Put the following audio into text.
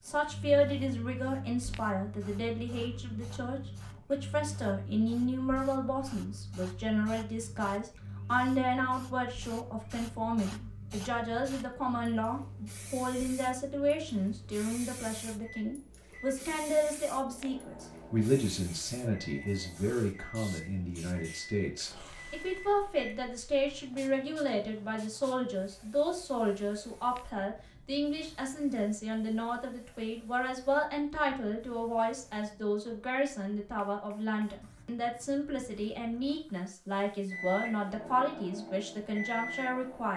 Such fear did his rigor inspire that the deadly hatred of the church, which festered in innumerable bosoms, was generally disguised under an outward show of conformity. The judges with the common law, holding their situations during the pleasure of the king, were scandalously obsequious. Religious insanity is very common in the United States. If it were fit that the state should be regulated by the soldiers, those soldiers who upheld the English ascendancy on the north of the Tweed were as well entitled to a voice as those who garrisoned the Tower of London. And that simplicity and meekness, like his, were not the qualities which the conjuncture required.